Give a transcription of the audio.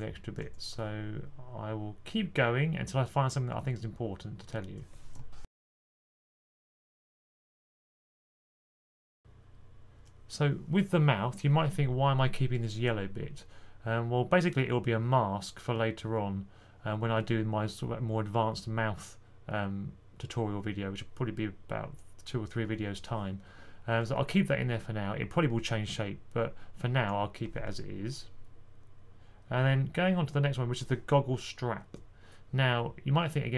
the extra bits. So I will keep going until I find something that I think is important to tell you. So with the mouth, you might think, why am I keeping this yellow bit? Well, basically it will be a mask for later on when I do my sort of more advanced mouth tutorial video, which will probably be about 2 or 3 videos time. So I'll keep that in there for now. It probably will change shape, but for now I'll keep it as it is. And then going on to the next one, which is the goggle strap. Now you might think again,